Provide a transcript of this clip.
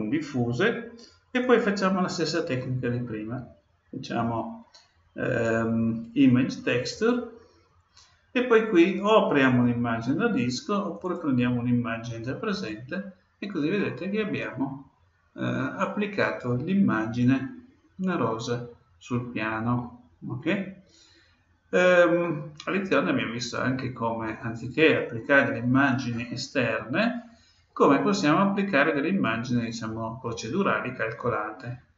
diffuse, e poi facciamo la stessa tecnica di prima. Facciamo image texture e poi qui o apriamo un'immagine da disco oppure prendiamo un'immagine già presente, e così vedete che abbiamo applicato l'immagine rosa sul piano. Ok? All'interno abbiamo visto anche come, anziché applicare delle immagini esterne, come possiamo applicare delle immagini, diciamo, procedurali calcolate.